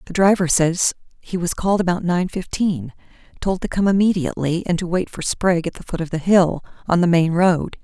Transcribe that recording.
The driver says he was called about 9:15, told to come immediately and to wait for Sprague at the foot of the hill on the main road.